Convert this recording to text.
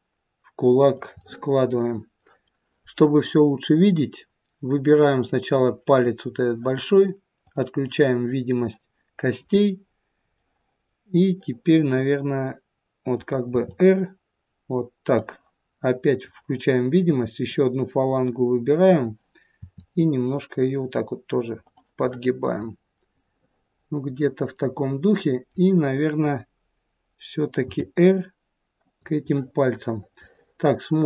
в кулак складываем. Чтобы все лучше видеть, выбираем сначала палец вот этот большой, отключаем видимость костей. И теперь, наверное, вот как бы R, вот так. Опять включаем видимость, еще одну фалангу выбираем и немножко ее вот так вот тоже подгибаем. Ну, где-то в таком духе. И, наверное, все-таки R к этим пальцам. Так, смотрим.